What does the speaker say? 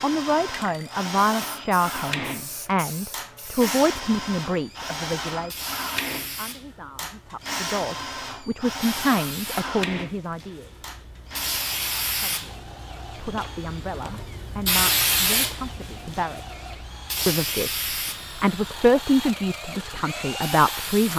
On the road home, a violent shower came in, and, to avoid committing a breach of the regulations, under his arm he tucked the dog, which was contained, according to his ideas. Put up the umbrella and marched very comfortably to barracks, Riverfist, and was first introduced to this country about 300